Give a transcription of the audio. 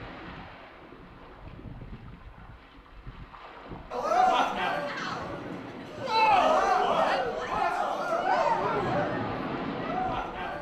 (no speech)